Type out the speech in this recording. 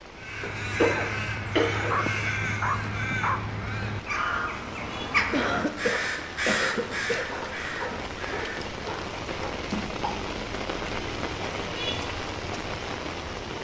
(no speech)